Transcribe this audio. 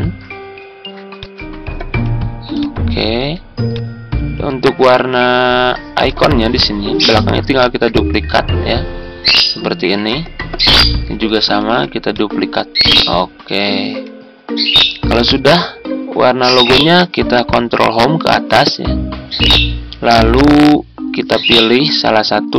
Oke. Untuk warna ikonnya di sini belakangnya tinggal kita duplikat ya, seperti ini. Ini juga sama, kita duplikat. Oke. Kalau sudah warna logonya, kita kontrol home ke atas ya. Lalu kita pilih salah satu